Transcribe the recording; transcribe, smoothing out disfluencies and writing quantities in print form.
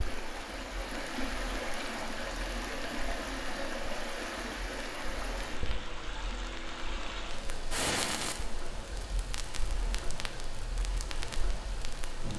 (no speech)